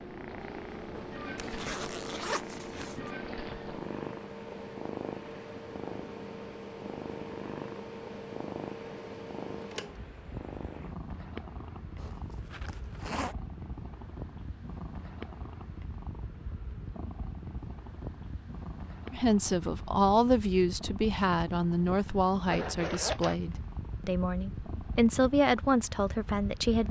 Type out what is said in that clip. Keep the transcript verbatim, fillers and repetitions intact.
Comprehensive of all the views to be had on the North Wall Heights are displayed. Monday morning, and Sylvia at once told her friend that she had